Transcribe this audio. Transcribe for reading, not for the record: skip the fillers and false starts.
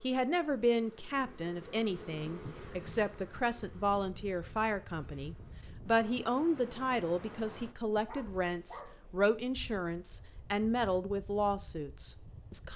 He had never been captain of anything except the Crescent Volunteer Fire Company, but he owned the title because he collected rents, wrote insurance, and meddled with lawsuits. His